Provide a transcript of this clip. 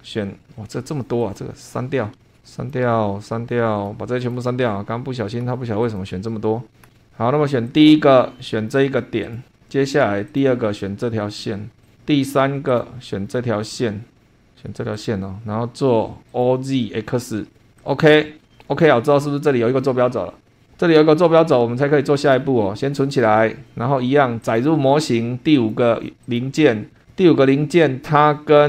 选哇，这么多啊，这个删掉，把这些全部删掉。刚不小心，他不晓得为什么选这么多。好，那么选第一个，选这一个点，接下来第二个选这条线，第三个选这条线，哦，然后做 OZX，OK， 好，知道是不是这里有一个坐标轴了？这里有一个坐标轴，我们才可以做下一步哦。先存起来，然后一样载入模型第5个零件，它跟